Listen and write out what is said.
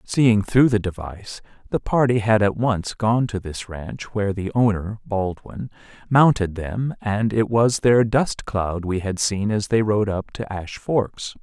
Seeing through the device, the party had at once gone to this ranch where the owner, Baldwin, mounted them, and it was their dust cloud we had seen as they rode up to Ash Forks.